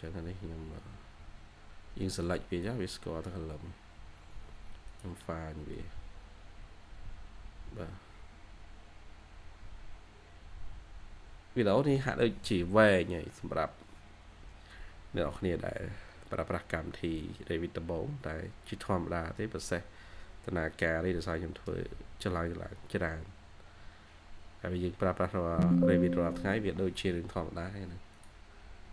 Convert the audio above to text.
chẳng hạn này nhưng mà in select về giá về score thật là lầm pha như vậy vì đó thì hạn ơi chỉ về nhảyសម្រាប់អ្នកនរគ្នាដែលប្រើប្រាស់កម្មវិធីដែលវិត្របងតែជាធម្មតាទេប្រសិទ្ធតនាការនេះដោយសារខ្ញុំធ្វើឆ្លើយច្រើនហើយយើងប្រើប្រាស់Revitរាល់ថ្ងៃវាដូចជារឿងធម្មតាហ្នឹង